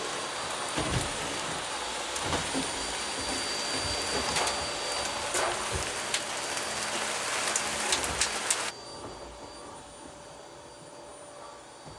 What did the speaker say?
(no speech)